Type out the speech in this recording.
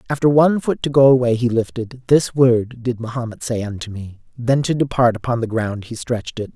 After 1 foot to go away he lifted, "This word did Muhammad say unto me. Then to depart upon the ground he stretched it.